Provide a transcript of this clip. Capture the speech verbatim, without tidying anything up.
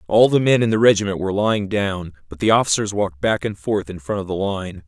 All the men in the regiment were lying down, but the officers walked back and forth in front of the line.